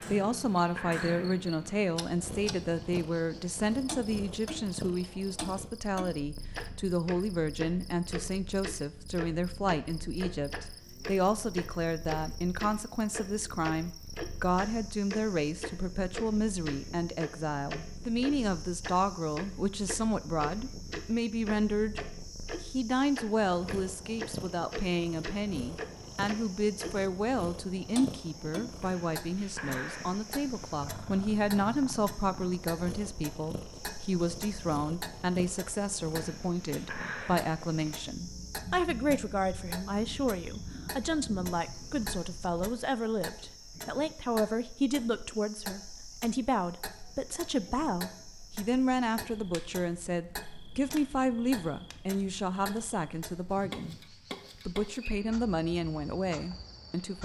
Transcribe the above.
They also modified their original tale and stated that they were descendants of the Egyptians who refused hospitality to the Holy Virgin and to Saint Joseph during their flight into Egypt. They also declared that, in consequence of this crime, God had doomed their race to perpetual misery and exile. The meaning of this doggerel, which is somewhat broad, may be rendered, "He dines well who escapes without paying a penny, and who bids farewell to the innkeeper by wiping his nose on the tablecloth." When he had not himself properly governed his people, he was dethroned, and a successor was appointed by acclamation. I have a great regard for him, I assure you. A gentleman-like, good sort of fellow as ever lived. At length, however, he did look towards her, and he bowed, but such a bow! He then ran after the butcher and said, "Give me 5 livres, and you shall have the sack into the bargain." The butcher paid him the money and went away. And to